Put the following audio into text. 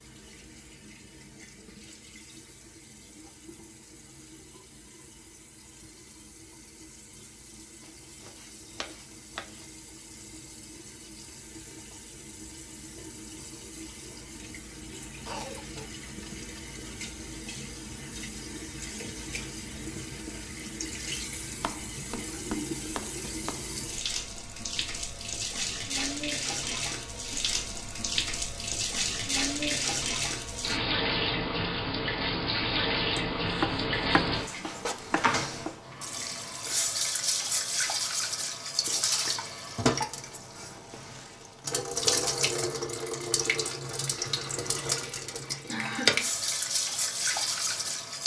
(no speech)